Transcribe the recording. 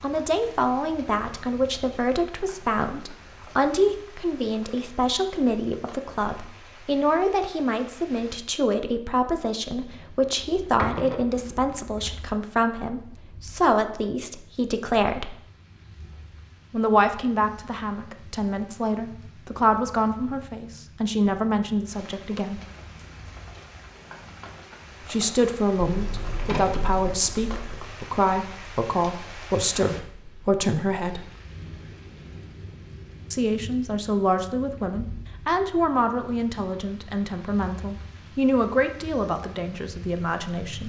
On the day following that on which the verdict was found, Undy convened a special committee of the club in order that he might submit to it a proposition which he thought it indispensable should come from him. So, at least, he declared. When the wife came back to the hammock 10 minutes later, the cloud was gone from her face, and she never mentioned the subject again. She stood for a moment without the power to speak, or cry, or call, or stir, or turn her head. Associations are so largely with women, and who are moderately intelligent and temperamental. He knew a great deal about the dangers of the imagination,